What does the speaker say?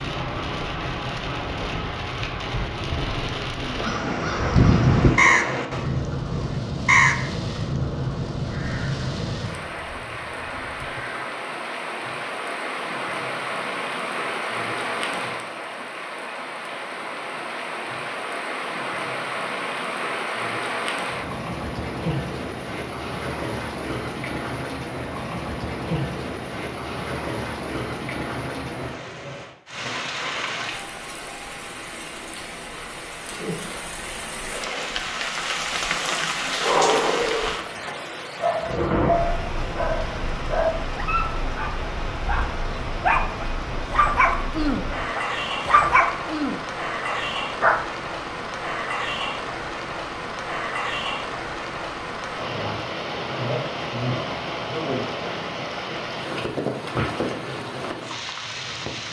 (no speech)